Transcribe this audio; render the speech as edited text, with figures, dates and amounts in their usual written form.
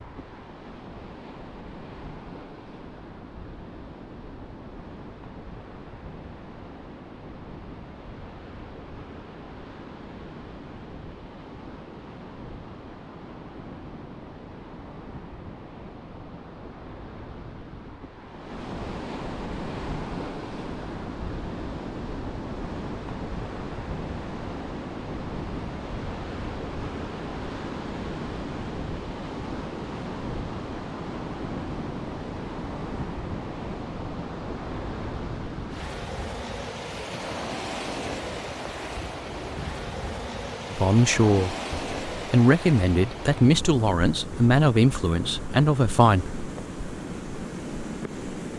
On shore, and recommended that Mr. Lawrence, a man of influence and of a fine